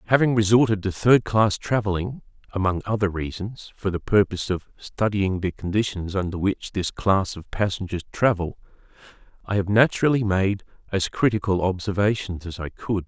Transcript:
Having resorted to third-class travelling, among other reasons, for the purpose of studying the conditions under which this class of passengers travel, I have naturally made as critical observations as I could.